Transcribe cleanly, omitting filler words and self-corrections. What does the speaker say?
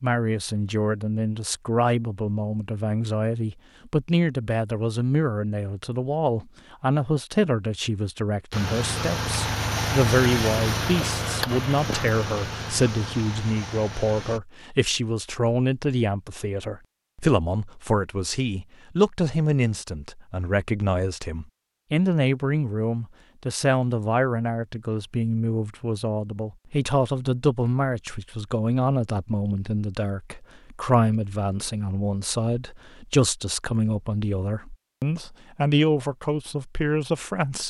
Marius endured an indescribable moment of anxiety, but near the bed there was a mirror nailed to the wall, and it was thither that she was directing her steps. The very wild beasts would not tear her, said the huge Negro porter, if she was thrown into the amphitheatre. Philemon, for it was he, looked at him an instant and recognized him. In the neighbouring room, the sound of iron articles being moved was audible. He thought of the double march which was going on at that moment in the dark, crime advancing on one side, justice coming up on the other, and the overcoats of peers of France